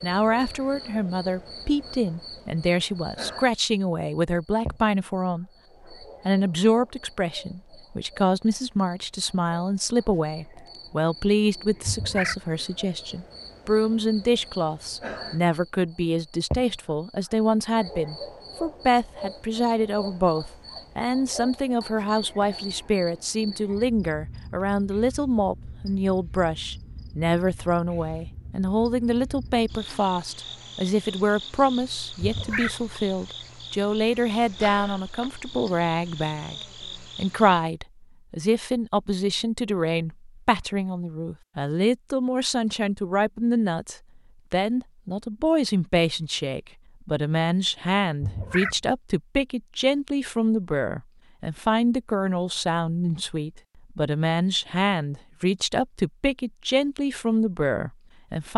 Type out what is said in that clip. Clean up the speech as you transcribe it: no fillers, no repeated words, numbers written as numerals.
An hour afterward, her mother peeped in, and there she was, scratching away with her black pinafore on, and an absorbed expression, which caused Mrs. March to smile and slip away, well pleased with the success of her suggestion. Brooms and dishcloths never could be as distasteful as they once had been, for Beth had presided over both, and something of her housewifely spirit seemed to linger around the little mop and the old brush, never thrown away, and holding the little paper fast, as if it were a promise yet to be fulfilled. Jo laid her head down on a comfortable rag bag and cried, as if in opposition to the rain pattering on the roof. A little more sunshine to ripen the nut. Then not a boy's impatient shake, but a man's hand reached up to pick it gently from the burr and find the kernel sound and sweet. But a man's hand reached up to pick it gently from the burr and